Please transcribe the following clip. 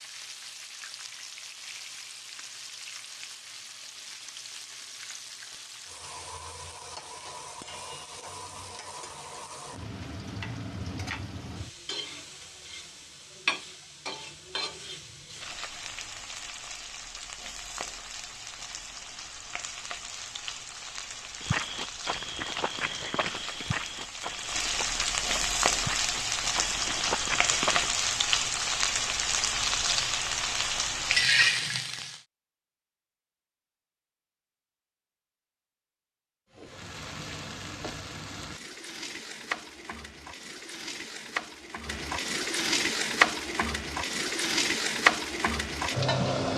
(no speech)